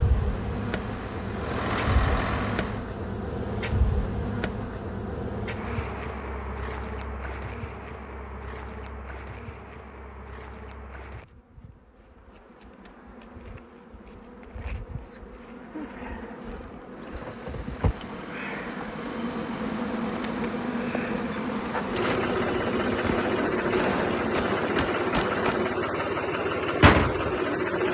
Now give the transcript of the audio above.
(no speech)